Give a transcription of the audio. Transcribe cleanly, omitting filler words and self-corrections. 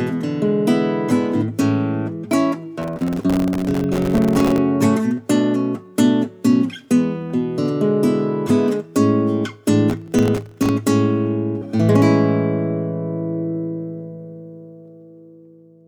(no speech)